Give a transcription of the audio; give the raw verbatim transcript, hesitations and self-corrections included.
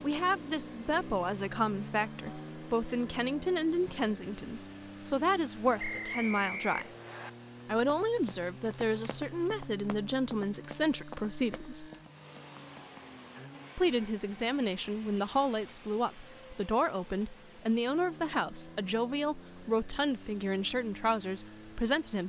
We have this Beppo as a common factor, both in Kennington and in Kensington, so that is worth a ten-mile drive. I would only observe that there is a certain method in the gentleman's eccentric proceedings. Completed his examination when the hall lights flew up, the door opened, and the owner of the house, a jovial, rotund figure in shirt and trousers, presented himself